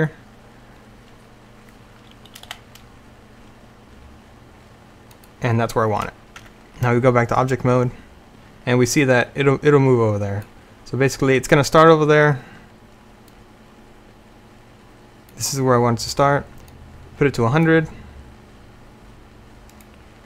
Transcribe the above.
And that's where I want it. Now we go back to object mode, and we see that it'll move over there. So basically it's gonna start over there. This is where I want it to start. Put it to 100.